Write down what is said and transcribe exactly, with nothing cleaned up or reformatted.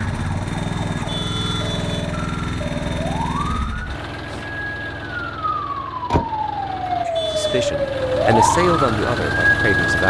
Suspicion, and assailed on the other by cravings of